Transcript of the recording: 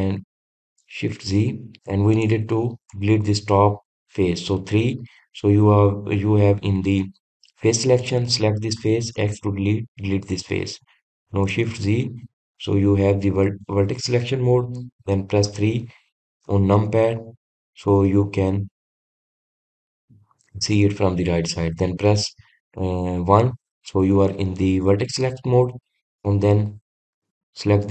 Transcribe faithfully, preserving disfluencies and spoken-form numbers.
and Shift Z, and we needed to delete this top face. So three. So you have you have in the face selection, select this face, X to delete, delete this face. Now Shift Z. So you have the vertex selection mode, then press three on numpad. So you can see it from the right side. Then press uh, one. So you are in the vertex select mode, and then select